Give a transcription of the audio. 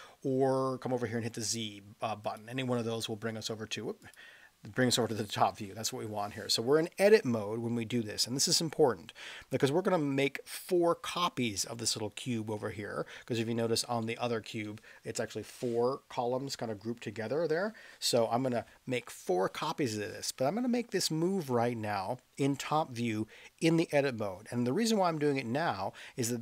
or come over here and hit the Z button. Any one of those will bring us over to the top view. That's what we want here. So we're in edit mode when we do this, and this is important because we're going to make 4 copies of this little cube over here, because if you notice on the other cube, it's actually 4 columns kind of grouped together there. So I'm going to make 4 copies of this, but I'm going to make this move right now in top view in the edit mode. And the reason why I'm doing it now is that